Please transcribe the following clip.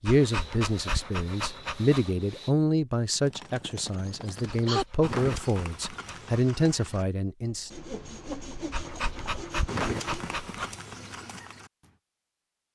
Years of business experience, mitigated only by such exercise as the game of poker affords, had intensified an instant.